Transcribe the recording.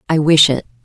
I wish it.